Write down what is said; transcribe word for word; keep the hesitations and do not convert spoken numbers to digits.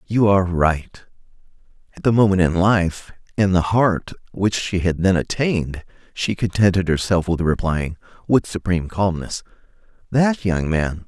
You are right. At the moment in life, in the heart which she had then attained, she contented herself with replying, with supreme calmness, "That young man,